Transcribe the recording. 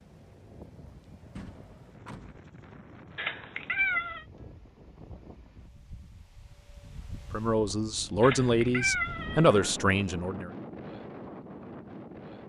Primroses, lords and ladies, and other strange and ordinary.